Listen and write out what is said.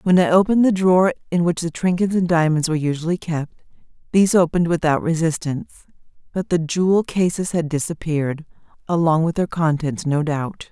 When I opened the drawer in which the trinkets and diamonds were usually kept, these opened without resistance, but the jewel cases had disappeared, along with their contents, no doubt.